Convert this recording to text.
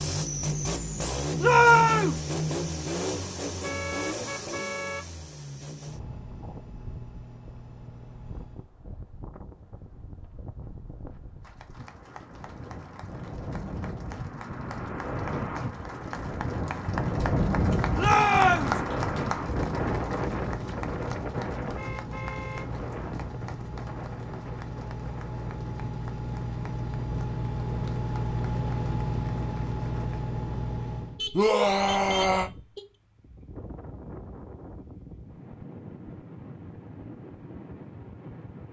No!